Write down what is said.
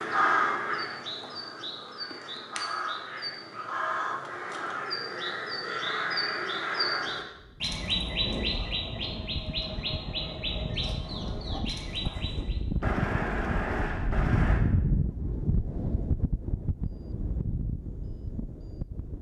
(no speech)